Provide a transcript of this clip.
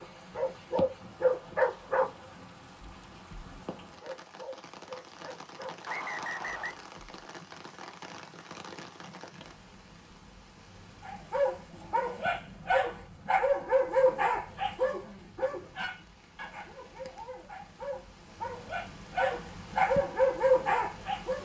(no speech)